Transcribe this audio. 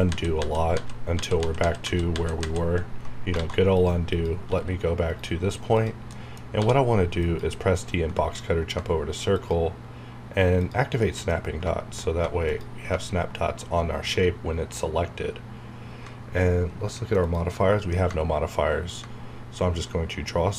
undo a lot until we're back to where we were. You know, good old undo, let me go back to this point. And what I want to do is press D in box cutter, jump over to circle, and activate snapping dots, so that way we have snap dots on our shape when it's selected. And let's look at our modifiers. We have no modifiers, so I'm just going to draw